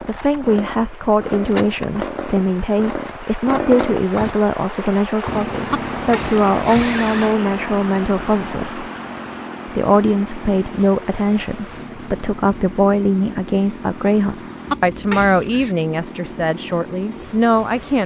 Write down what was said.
The thing we have called intuition, they maintain, is not due to irregular or supernatural causes, but to our own normal natural mental processes. The audience paid no attention, but took up the boy leaning against a greyhound. By tomorrow evening, Esther said shortly. No, I can't